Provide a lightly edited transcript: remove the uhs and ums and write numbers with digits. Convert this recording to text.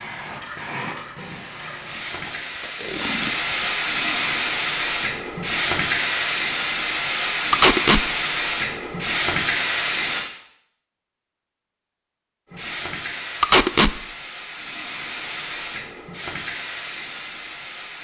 (no speech)